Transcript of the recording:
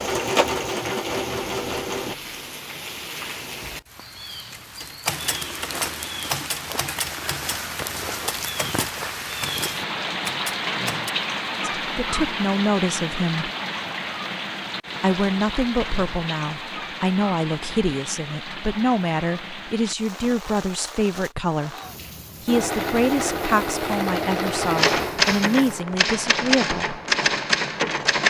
but took no notice of him. I wear nothing but purple now. I know I look hideous in it, but no matter. It is your dear brother's favorite color. He is the greatest coxcomb I ever saw, and amazingly disagreeable.